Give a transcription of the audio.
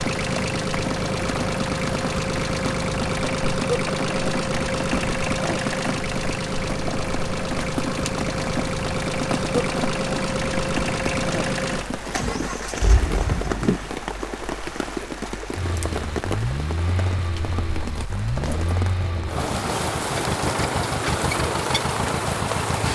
(no speech)